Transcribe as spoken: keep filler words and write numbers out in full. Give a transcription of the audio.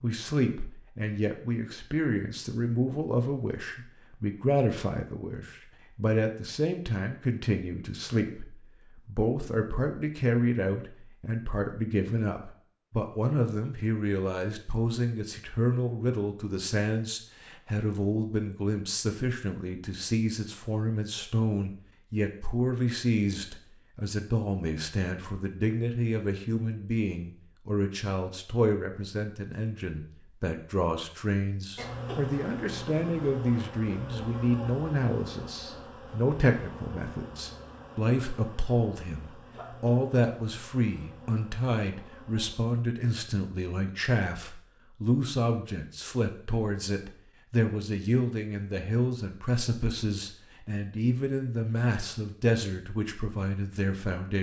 We sleep, and yet we experience the removal of a wish, we gratify the wish, but at the same time continue to sleep. Both are partly carried out and partly given up. But one of them, he realized, posing its eternal riddle to the sands, had of old been glimpsed sufficiently to seize its form in stone, yet poorly seized, as a doll may stand for the dignity of a human being, or a child's toy represent an engine that draws trains. For the understanding of these dreams we need no analysis, no technical methods. Life appalled him. All that was free, untied, responded instantly like chaff. Loose objects flipped towards it. There was a yielding in the hills and precipices, and even in the mass of desert which provided their foundation.